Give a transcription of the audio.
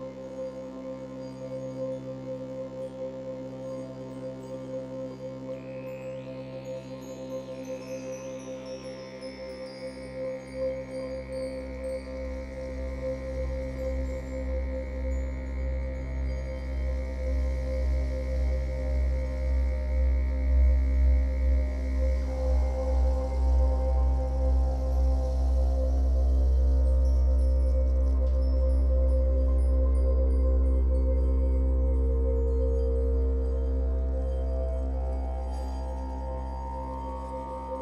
(no speech)